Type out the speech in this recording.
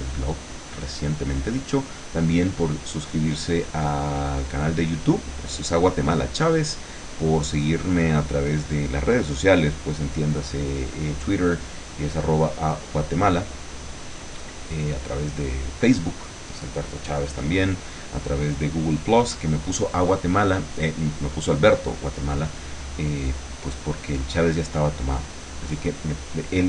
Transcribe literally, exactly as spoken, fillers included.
blog recientemente dicho, también por suscribirse al canal de YouTube, eso es a Guatemala Chávez, por seguirme a través de las redes sociales, pues entiéndase eh, Twitter, que es arroba a Guatemala, eh, a través de Facebook, es Alberto Chávez también, a través de Google Plus, que me puso a Guatemala, eh, me puso Alberto Guatemala, eh, pues porque el Chávez ya estaba tomado, así que me, él